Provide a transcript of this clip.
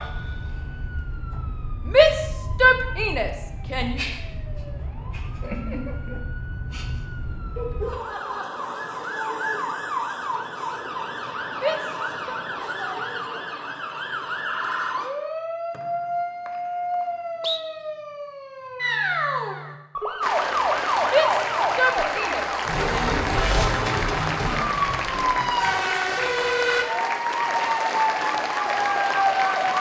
Mr. Penis, can you...